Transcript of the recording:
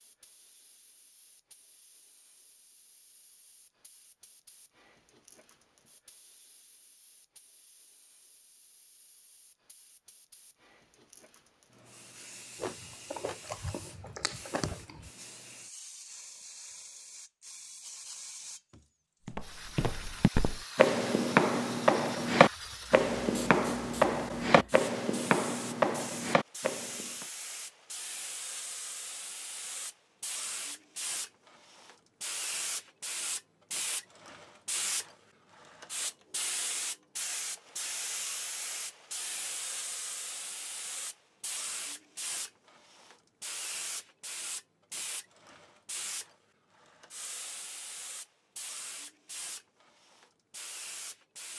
(no speech)